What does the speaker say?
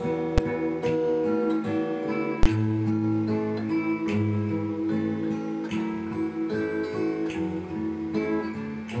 (no speech)